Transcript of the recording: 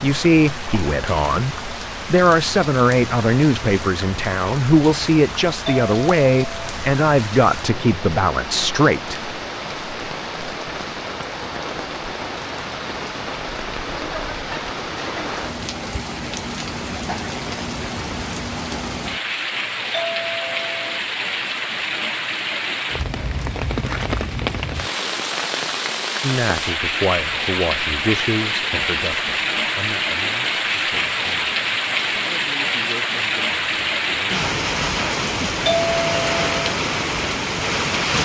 You see," he went on, "there are 7 or 8 other newspapers in town who will see it just the other way, and I've got to keep the balance straight." Nat is required for washing dishes and for dusting. I'm not the man to say probably he will come to bed tonight.